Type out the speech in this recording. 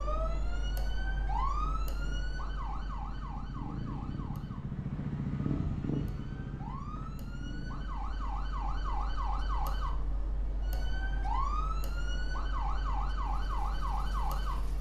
(no speech)